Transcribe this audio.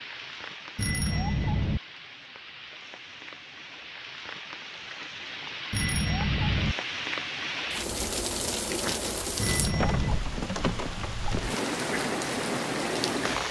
(no speech)